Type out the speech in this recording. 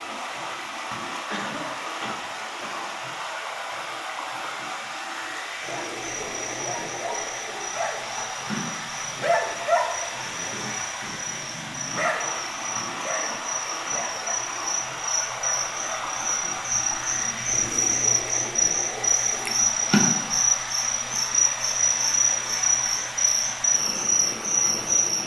(no speech)